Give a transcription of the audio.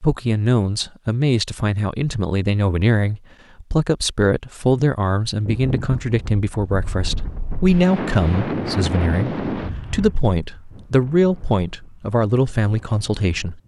Pokey unknowns, amazed to find how intimately they know Veneering, pluck up spirit, fold their arms, and begin to contradict him before breakfast. "We now come," says Veneering, "to the point, the real point of our little family consultation.